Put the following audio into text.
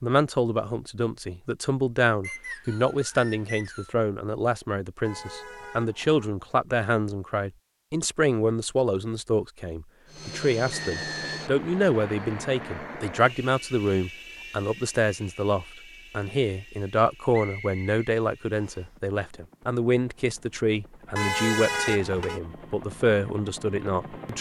The man told about Humpty Dumpty, that tumbled down, who notwithstanding came to the throne and at last married the princess. And the children clapped their hands and cried. In spring, when the swallows and the storks came, the tree asked them, "Don't you know where they've been taken?" They dragged him out of the room and up the stairs into the loft. And here, in a dark corner where no daylight could enter, they left him. And the wind kissed the tree, and the dew wept tears over him, but the fir understood it not.